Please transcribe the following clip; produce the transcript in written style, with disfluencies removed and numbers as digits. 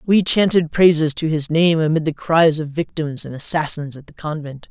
We chanted praises to his name amid the cries of victims and assassins at the convent.